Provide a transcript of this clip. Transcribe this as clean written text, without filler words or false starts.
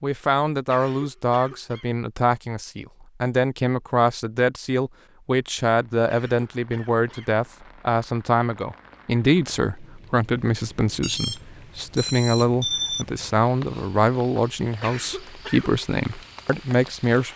We found that our loose dogs had been attacking a seal, and then came across a dead seal which had evidently been worried to death some time ago. "Indeed, sir," grunted Mrs. Bensusan, stiffening a little at the sound of a rival lodging-house keeper's name. "It makes mere